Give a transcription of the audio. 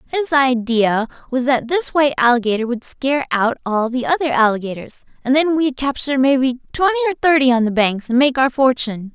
His idea was that this white alligator would scare out all the other alligators, and then we'd capture maybe 20 or 30 on the banks and make our fortune.